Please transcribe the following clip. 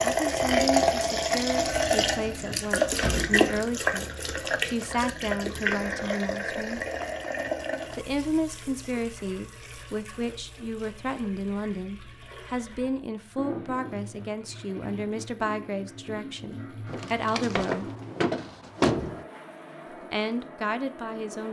often tending to secure the plates at once in the early court, she sat down to write to her master. The infamous conspiracy with which you were threatened in London has been in full progress against you under Mr. Bygrave's direction at Alderborough, and guided by his own